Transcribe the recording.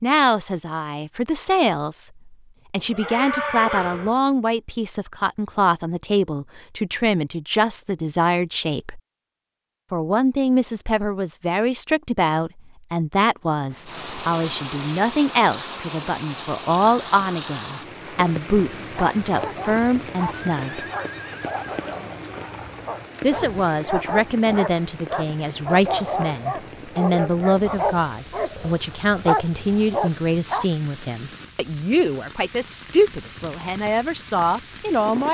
"Now," says I, "for the sails." And she began to flap out a long white piece of cotton cloth on the table to trim into just the desired shape. For one thing Mrs. Pepper was very strict about, and that was Ollie should do nothing else till the buttons were all on again and the boots buttoned up firm and snug. This it was which recommended them to the king as righteous men, and men beloved of God, on which account they continued in great esteem with him. "You are quite the stupidest little hen I ever saw in all my